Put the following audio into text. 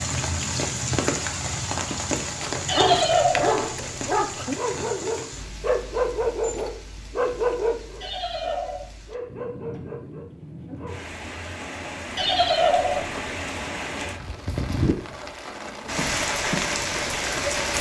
(no speech)